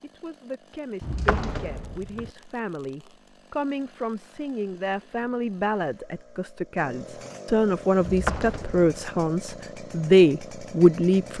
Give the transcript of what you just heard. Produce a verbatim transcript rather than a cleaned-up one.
It was the chemist Beriket with his family, coming from singing their family ballad at Costercalds. Son of one of these cutthroats, Hans, they would leap